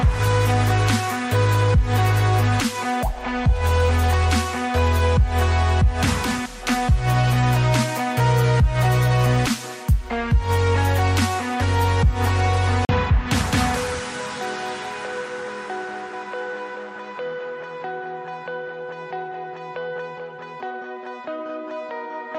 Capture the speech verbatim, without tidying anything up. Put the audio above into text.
(no speech)